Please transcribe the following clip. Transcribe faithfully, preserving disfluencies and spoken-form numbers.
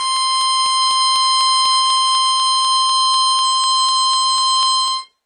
(no speech)